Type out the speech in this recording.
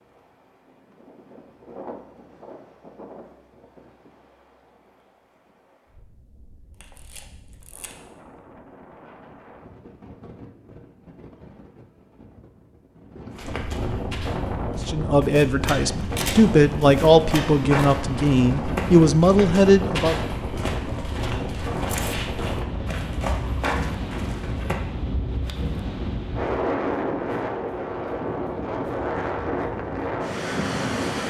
Of advertisement. Cupid, like all people given up to gain, he was muddle-headed about